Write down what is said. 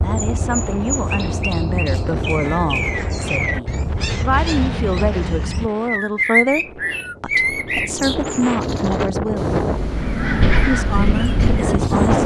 That is something you will understand better before long, said he, providing you feel ready to explore a little further. But that serveth not another's will. Whose armor is his honest